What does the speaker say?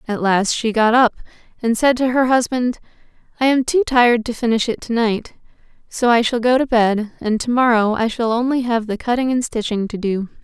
At last she got up and said to her husband, "I am too tired to finish it tonight, so I shall go to bed, and tomorrow I shall only have the cutting and stitching to do."